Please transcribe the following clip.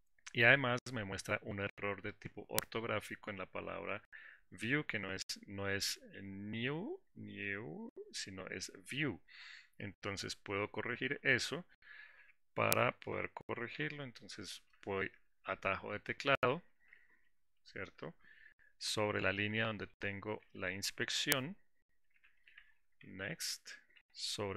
Y además me muestra un error de tipo ortográfico en la palabra view, que no es new, sino es view. Entonces puedo corregir eso. Para poder corregirlo, entonces voy a atajo de teclado, ¿cierto? Sobre la línea donde tengo la inspección, next, sobre